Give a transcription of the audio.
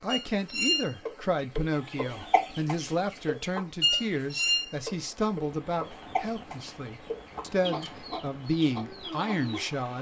"I can't either," cried Pinocchio, and his laughter turned to tears as he stumbled about helplessly, instead of being iron shod.